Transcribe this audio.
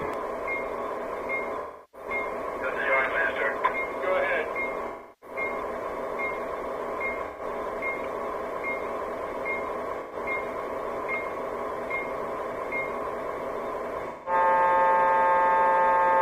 (no speech)